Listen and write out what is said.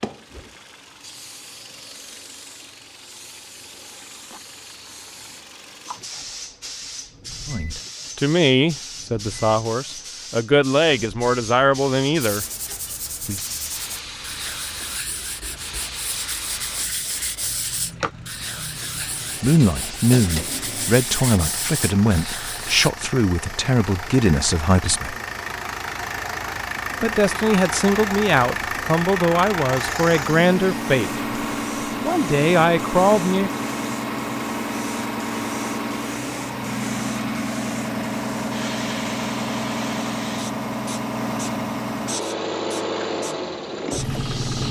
To me, said the sawhorse, a good leg is more desirable than either. Moonlight, noon, red twilight flickered and went, shot through with the terrible giddiness of hyperspace. But destiny had singled me out, humble though I was, for a grander fate. One day I crawled near...